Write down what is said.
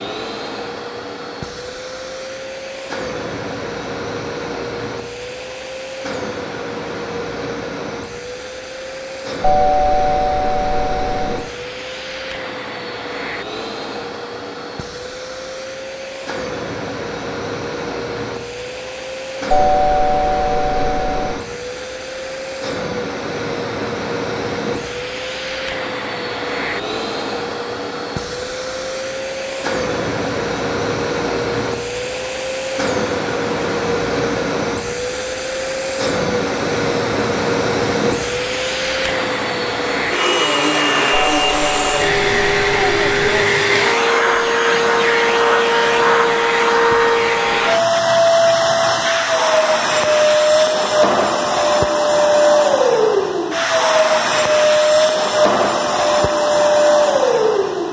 (no speech)